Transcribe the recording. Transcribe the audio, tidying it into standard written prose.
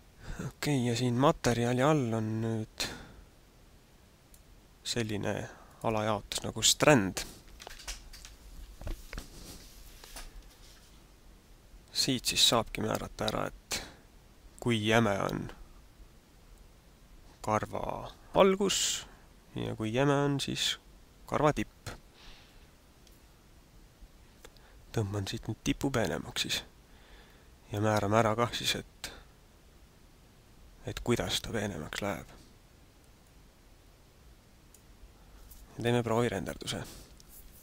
Okei, ja siin materjali all on nüüd selline alajaotus nagu strand. Siit siis saabki määrata ära, et kui jäme on karva algus ja kui jäme on siis karva tipp. Tõmban siit nüüd tipu peenemaks siis ja määrame ära kah siis, et kuidas ta peenemaks läheb. Teeme proovi renderduse.